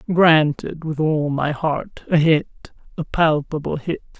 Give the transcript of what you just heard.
Granted with all my heart, a hit, a palpable hit.